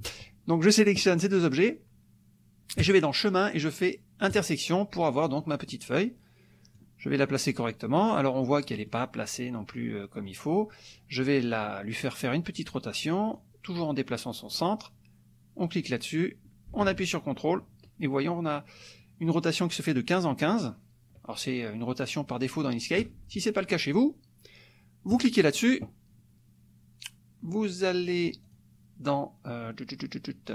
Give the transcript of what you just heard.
Donc je sélectionne ces deux objets, et je vais dans chemin et je fais intersection pour avoir donc ma petite feuille. Je vais la placer correctement, alors on voit qu'elle n'est pas placée non plus comme il faut. Je vais lui faire une petite rotation, toujours en déplaçant son centre. On clique là-dessus, on appuie sur CTRL, et voyons, on a une rotation qui se fait de 15 en 15. Alors c'est une rotation par défaut dans Inkscape. Si ce n'est pas le cas chez vous, vous cliquez là-dessus, vous allez dans